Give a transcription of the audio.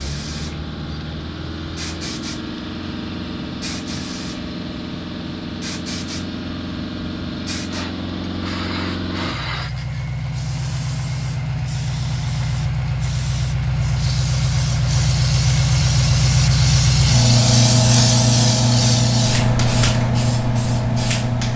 (no speech)